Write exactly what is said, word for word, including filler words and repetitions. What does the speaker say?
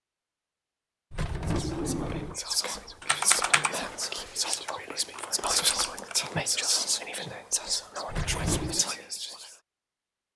Mate, just anything that no one tries to be